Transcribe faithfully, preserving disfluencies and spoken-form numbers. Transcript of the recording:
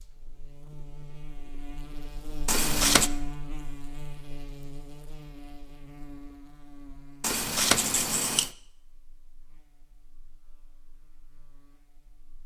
(no speech)